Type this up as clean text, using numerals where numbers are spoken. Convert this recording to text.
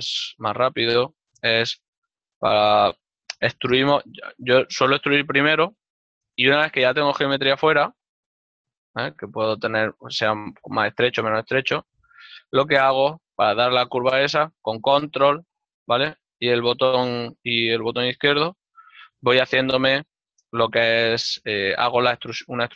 más rápido es para extruimos. Yo suelo extruir primero y una vez que ya tengo geometría fuera, que puedo tener, sea más estrecho o menos estrecho, lo que hago para dar la curva esa con control, ¿vale? Y el botón izquierdo, voy haciéndome lo que es, hago una extrusión